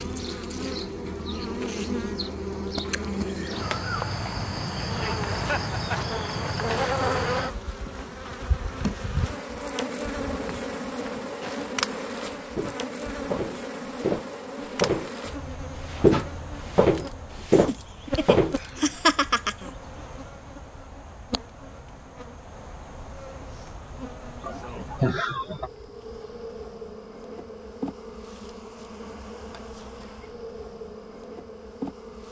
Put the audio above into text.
(no speech)